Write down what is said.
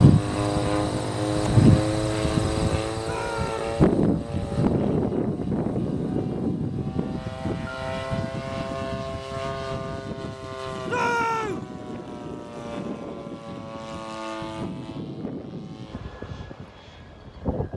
(no speech)